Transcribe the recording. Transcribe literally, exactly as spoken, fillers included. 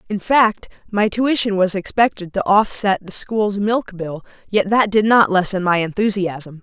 In fact, my tuition was expected to offset the school's milk bill, yet that did not lessen my enthusiasm.